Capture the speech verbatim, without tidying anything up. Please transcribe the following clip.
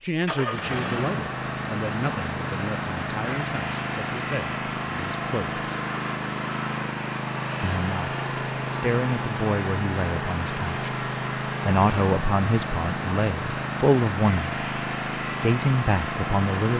She answered that she was delighted, and that nothing had been left in the tyrant's house except his bed and his clothes. And now, staring at the boy where he lay upon his couch, and Otto upon his part lay, full of wonder, gazing back upon the little